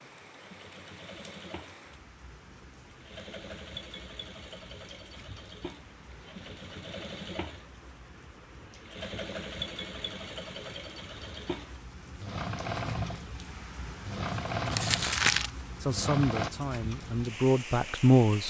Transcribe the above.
So some of the time on the broad-backed moors